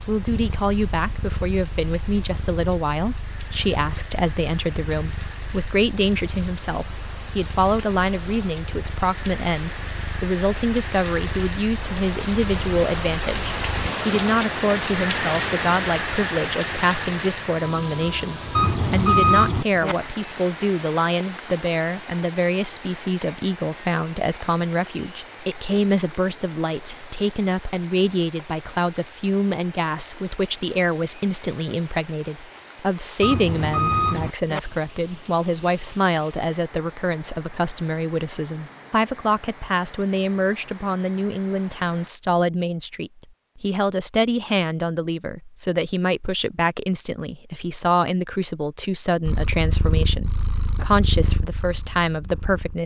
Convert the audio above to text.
"Will duty call you back before you have been with me just a little while?" she asked as they entered the room. With great danger to himself, he had followed a line of reasoning to its proximate end. The resulting discovery he would use to his individual advantage. He did not accord to himself the godlike privilege of casting discord among the nations, and he did not care what peaceful zoo the lion, the bear, and the various species of eagle found as common refuge. It came as a burst of light, taken up and radiated by clouds of fume and gas with which the air was instantly impregnated. "Of saving men," Maxineff corrected, while his wife smiled as at the recurrence of a customary witticism. 5 o'clock had passed when they emerged upon the New England town's stolid main street. He held a steady hand on the lever, so that he might push it back instantly if he saw in the crucible too sudden a transformation. Conscious for the first time of the perfectness